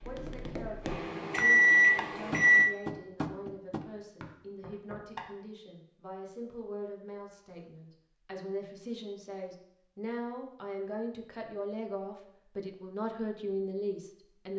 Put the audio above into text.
What is the character just created in the mind of a person in the hypnotic condition by a simple word of mouth statement, as when a physician says, "Now I am going to cut your leg off, but it will not hurt you in the least," and the